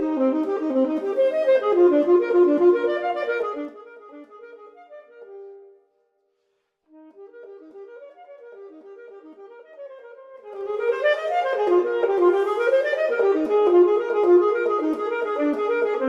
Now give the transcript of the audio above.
(no speech)